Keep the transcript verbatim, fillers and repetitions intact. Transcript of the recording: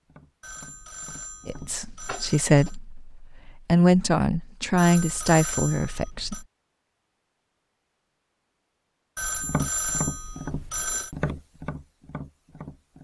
"It's," she said, and went on, trying to stifle her affection.